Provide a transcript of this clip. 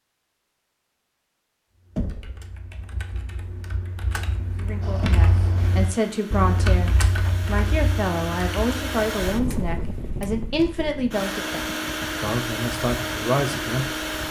wrinkled neck, and said to Grantaire, "My dear fellow, I have always regarded a woman's neck as an infinitely delicate thing." Grantaire started to rise again.